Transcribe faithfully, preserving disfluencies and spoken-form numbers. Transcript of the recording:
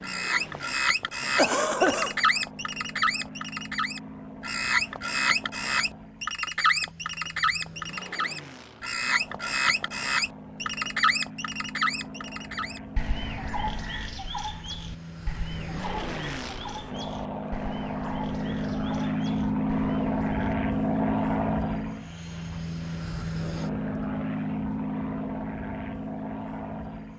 (no speech)